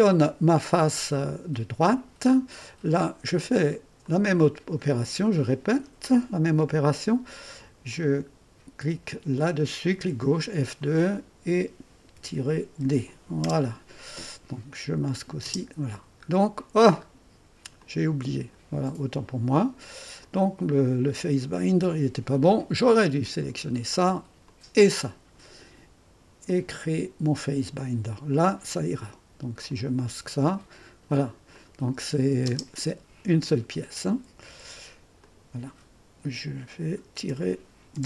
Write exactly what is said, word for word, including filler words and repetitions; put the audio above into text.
Ma face de droite, là je fais la même opération, je répète la même opération, je clique là-dessus, clic gauche, F deux et tirer D, voilà. Donc je masque aussi, voilà. Donc, oh, j'ai oublié, voilà, autant pour moi. Donc le, le face binder, il n'était pas bon, j'aurais dû sélectionner ça et ça. Et créer mon face binder, là ça ira. Donc si je masque ça, voilà, donc c'est une seule pièce. Hein. Voilà, je fais tirer